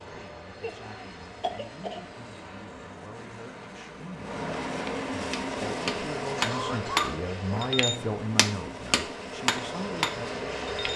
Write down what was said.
Maya felt in my nose. She decided